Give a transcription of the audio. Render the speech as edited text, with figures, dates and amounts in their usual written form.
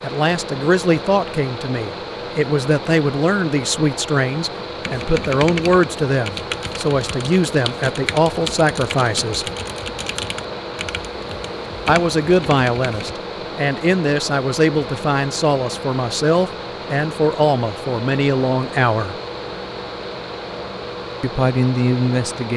At last a grisly thought came to me. It was that they would learn these sweet strains and put their own words to them, so as to use them at the awful sacrifices. I was a good violinist, and in this I was able to find solace for myself and for Alma for many a long hour. Occupied in the investigation.